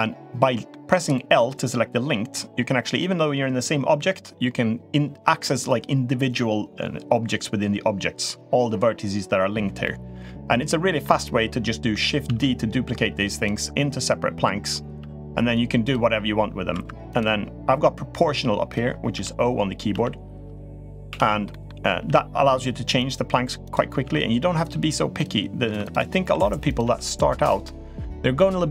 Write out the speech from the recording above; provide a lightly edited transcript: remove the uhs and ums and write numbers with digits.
And by pressing L to select the linked, you can actually, even though you're in the same object, you can access like individual objects within the objects, all the vertices that are linked here. And it's a really fast way to just do Shift D to duplicate these things into separate planks. And then you can do whatever you want with them. And then I've got proportional up here, which is O on the keyboard. And that allows you to change the planks quite quickly, and you don't have to be so picky. I think a lot of people that start out, they're going a little